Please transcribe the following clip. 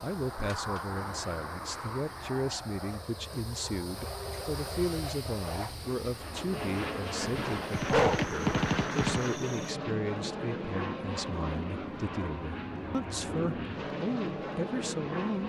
I will pass over in silence the rapturous meeting which ensued, for the feelings of I were of too deep and sentient a character for so inexperienced a pen as mine to deal with. Once for, ever so long,